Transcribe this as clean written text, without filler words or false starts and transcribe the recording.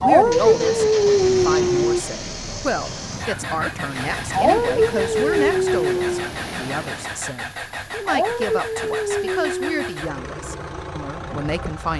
We are the oldest. 5 more said. Well, it's our turn next anyway, because we're next oldest, the others said. They might give up to us because we're the youngest. Or when they can find